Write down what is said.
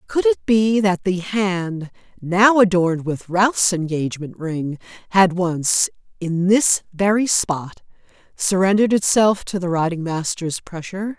Could it be that the hand, now adorned with Ralph's engagement ring, had once, in this very spot, surrendered itself to the riding master's pressure?